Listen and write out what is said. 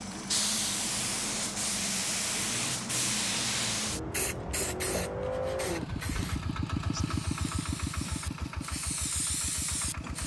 (no speech)